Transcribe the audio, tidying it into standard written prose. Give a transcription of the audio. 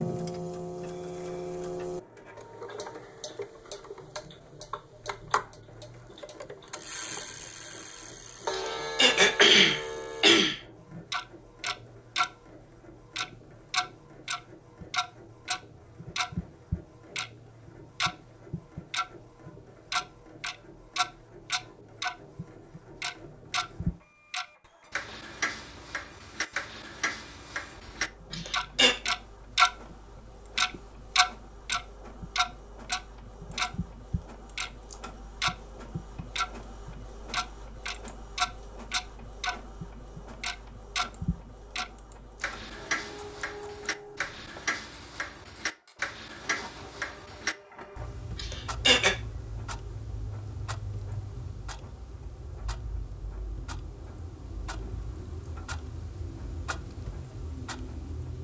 (no speech)